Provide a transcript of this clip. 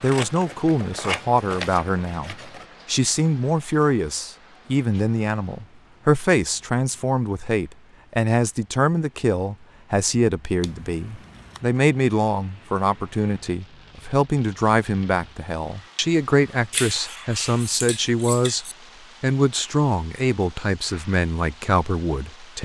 There was no coolness or hauteur about her now. She seemed more furious, even than the animal. Her face transformed with hate, and as determined to kill as he had appeared to be. They made me long for an opportunity of helping to drive him back to hell. She a great actress, as some said she was, and would strong, able types of men like Cowperwood